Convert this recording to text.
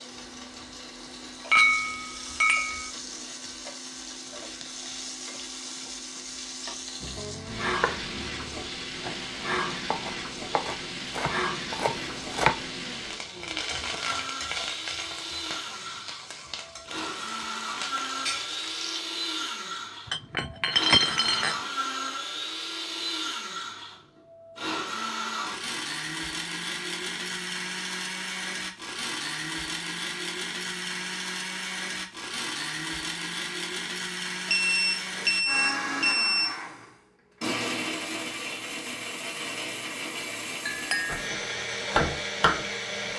(no speech)